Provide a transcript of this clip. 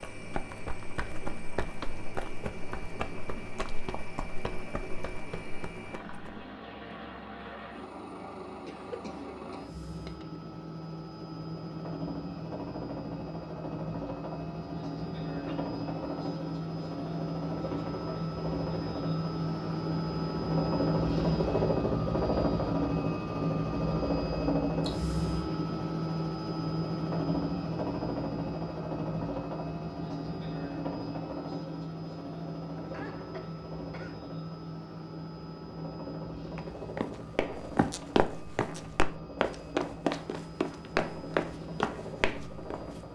(no speech)